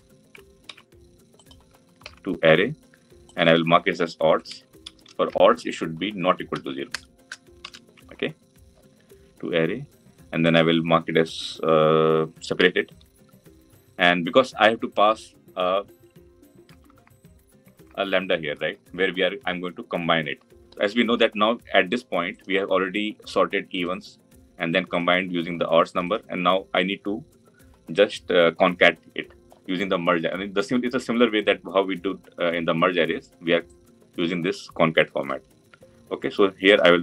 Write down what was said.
to array, and I will mark it as odds. For odds, it should be not equal to 0. Okay, to array, and then I will mark it as separated. And because I have to pass a lambda here, right, where I'm going to combine it. As we know that now at this point we have already sorted evens and then combined using the odds number, and now I need to just concat it using the merge. I mean, it's a similar way that how we do in the merge arrays. We are using this concat format. Okay, so here I will